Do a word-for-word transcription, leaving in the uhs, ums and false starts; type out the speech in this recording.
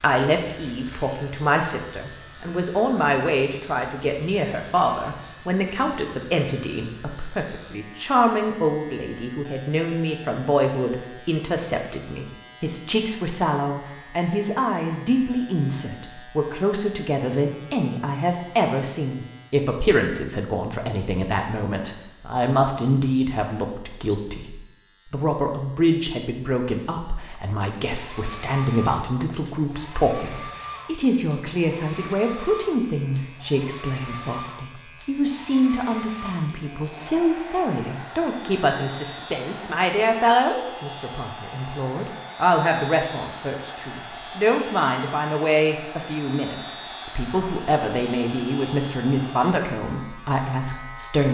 I left Eve talking to my sister, and was on my way to try to get near her father, when the Countess of Enterdean, a perfectly charming old lady who had known me from boyhood, intercepted me. His cheeks were sallow, and his eyes, deeply inset, were closer together than any I have ever seen. If appearances had gone for anything at that moment, I must indeed have looked guilty. The rubber bridge had been broken up, and my guests were standing about in little groups talking. "It is your clear-sighted way of putting things," she explained softly. "You seem to understand people so thoroughly." "Don't keep us in suspense, my dear fellow," Mister Parker implored. "I'll have the restaurant searched, too. Don't mind if I'm away a few minutes." "People, whoever they may be, with Mister and Miss Bundercombe?" I asked sternly.